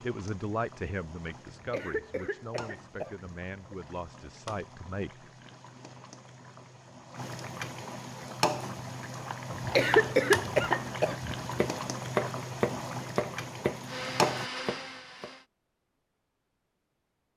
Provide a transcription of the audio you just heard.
It was a delight to him to make discoveries which no one expected a man who had lost his sight to make.